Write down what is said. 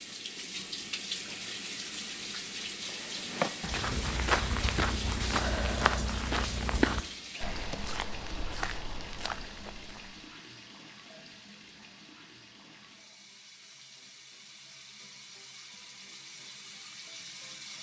(no speech)